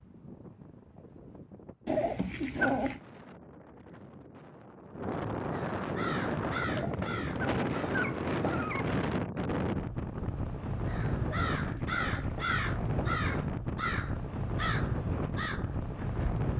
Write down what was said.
(no speech)